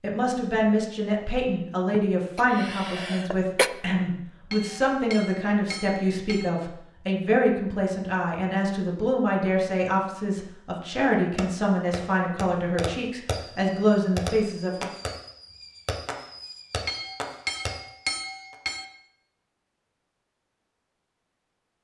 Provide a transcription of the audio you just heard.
It must have been Miss Jeanette Peyton, a lady of fine accomplishments with something of the kind of step you speak of, a very complacent eye, and as to the bloom, I dare say offices of charity can summon as fine a color to her cheeks as glows in the faces of...